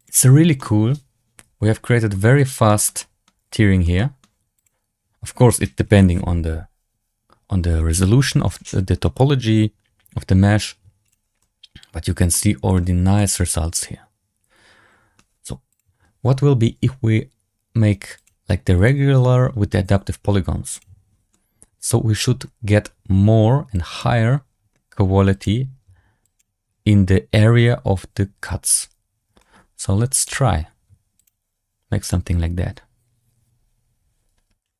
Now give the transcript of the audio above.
It's really cool. We have created very fast tearing here. Of course, it's depending on the resolution of the topology of the mesh, but you can see already nice results here. So what will be if we make like the regular with the adaptive polygons? So we should get more and higher quality in the area of the cuts. So let's try make something like that.